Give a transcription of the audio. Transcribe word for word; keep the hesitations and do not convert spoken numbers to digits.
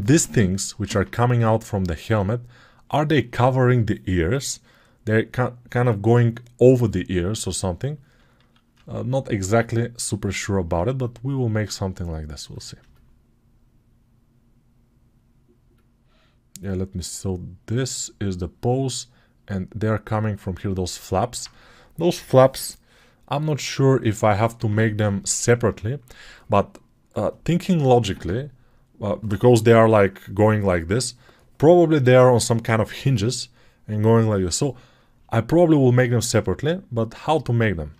These things which are coming out from the helmet, are they covering the ears? They're kind of going over the ears or something. Uh, not exactly super sure about it, but we will make something like this, we'll see. Yeah, let me see. So this is the pose, and they're coming from here, those flaps. Those flaps, I'm not sure if I have to make them separately, but uh, thinking logically, uh, because they are like going like this, probably they are on some kind of hinges and going like this. So I probably will make them separately, but how to make them?